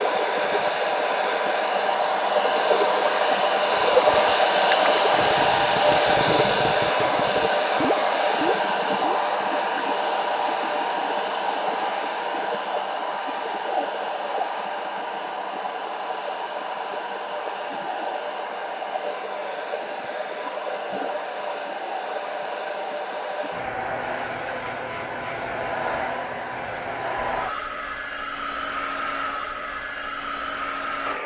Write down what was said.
(no speech)